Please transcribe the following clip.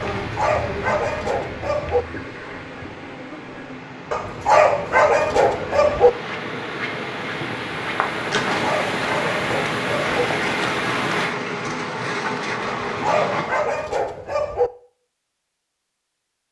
(no speech)